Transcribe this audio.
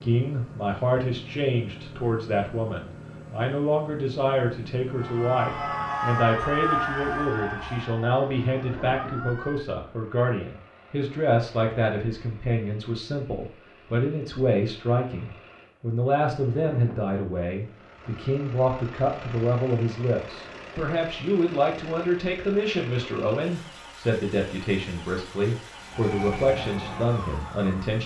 King, my heart has changed towards that woman. I no longer desire to take her to wife, and I pray that you will order that she shall now be handed back to Hokosa, her guardian. His dress, like that of his companions, was simple, but in its way striking. When the last of them had died away, the king brought the cup to the level of his lips. "Perhaps you would like to undertake the mission, Mr. Owen," said the deputation briskly, for the reflection stung him unintentionally.